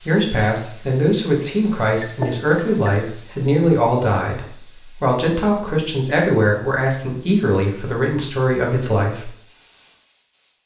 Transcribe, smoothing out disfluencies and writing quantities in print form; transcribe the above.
Years passed, and those who had seen Christ in his earthly life had nearly all died, while Gentile Christians everywhere were asking eagerly for the written story of his life.